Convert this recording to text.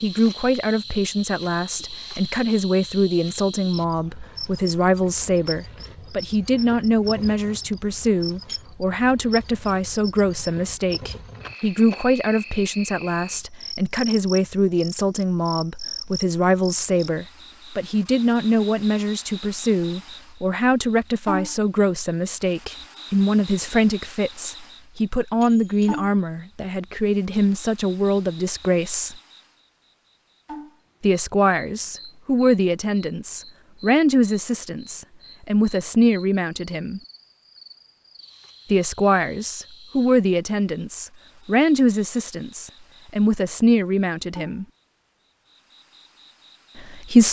He grew quite out of patience at last, and cut his way through the insulting mob with his rival's sabre, but he did not know what measures to pursue, or how to rectify so gross a mistake. He grew quite out of patience at last, and cut his way through the insulting mob with his rival's sabre, but he did not know what measures to pursue, or how to rectify so gross a mistake. In one of his frantic fits, he put on the green armour that had created him such a world of disgrace. The esquires, who were the attendants, ran to his assistance, and with a sneer remounted him. The esquires, who were the attendants, ran to his assistance, and with a sneer remounted him.